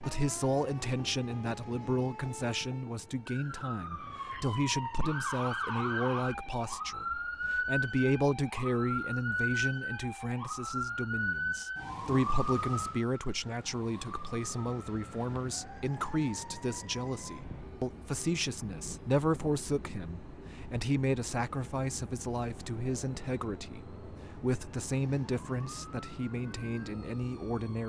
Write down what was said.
but his sole intention in that liberal concession was to gain time till he should put himself in a warlike posture, and be able to carry an invasion into Francis's dominions. The republican spirit which naturally took place among the reformers increased this jealousy. Facetiousness never forsook him, and he made a sacrifice of his life to his integrity, with the same indifference that he maintained in any ordinary